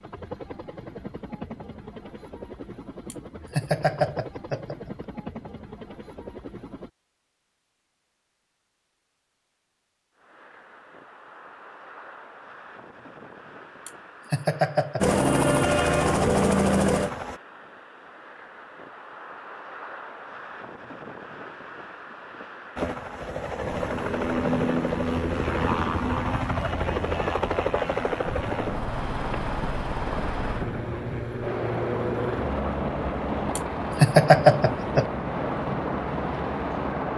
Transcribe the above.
(no speech)